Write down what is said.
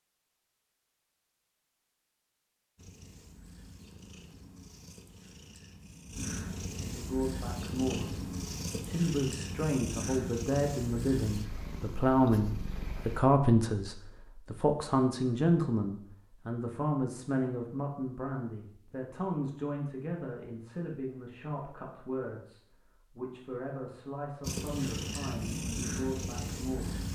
Brought back more. Timbers strained to hold the dead and the living, the ploughmen, the carpenters, the fox-hunting gentlemen, and the farmers smelling of mutton brandy. Their tongues joined together in syllabing the sharp-cut words, which forever slice asunder time and brought back more.